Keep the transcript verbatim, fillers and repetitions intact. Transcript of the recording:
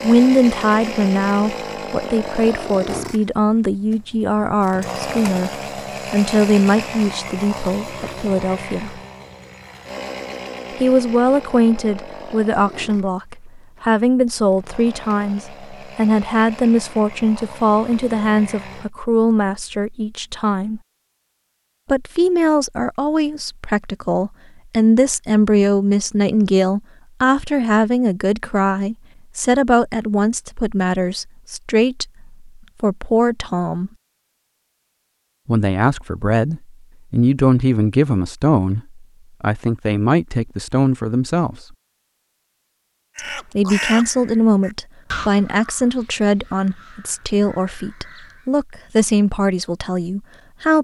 Wind and tide were now what they prayed for to speed on the U G R R schooner until they might reach the depot at Philadelphia. He was well acquainted with the auction block, having been sold three times, and had had the misfortune to fall into the hands of a cruel master each time. But females are always practical, and this embryo Miss Nightingale, after having a good cry, set about at once to put matters straight for poor Tom. When they ask for bread, and you don't even give them a stone, I think they might take the stone for themselves. They'd be cancelled in a moment by an accidental tread on its tail or feet. Look, the same parties will tell you, how